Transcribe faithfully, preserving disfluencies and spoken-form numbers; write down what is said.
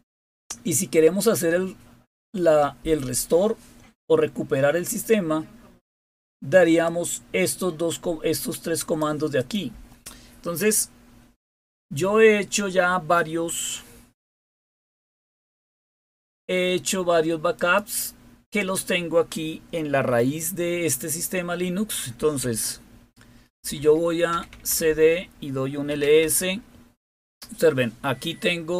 Y si queremos hacer el, la, el restore o recuperar el sistema, daríamos estos, dos, estos tres comandos de aquí. Entonces, yo he hecho ya varios, he hecho varios backups que los tengo aquí en la raíz de este sistema Linux. Entonces, si yo voy a cd y doy un ls, observen, aquí tengo